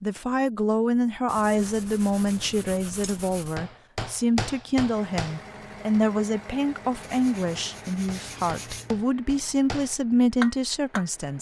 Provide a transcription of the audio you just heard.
The fire glowing in her eyes at the moment she raised the revolver seemed to kindle him, and there was a pang of anguish in his heart. He would be simply submitting to circumstance.